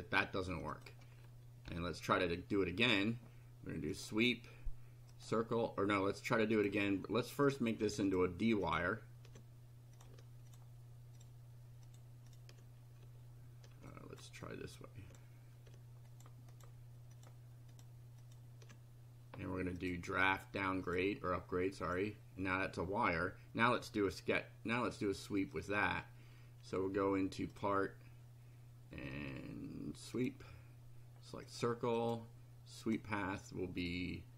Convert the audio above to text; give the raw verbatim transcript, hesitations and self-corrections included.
That doesn't work. And let's try to do it again. We're going to do sweep, circle, or no, let's try to do it again. Let's first make this into a D-wire. Uh, let's try this way. And we're going to do draft downgrade, or upgrade, sorry. Now that's a wire. Now let's do a sketch. Now let's do a sweep with that. So we'll go into part and sweep. Select circle. Sweep path will be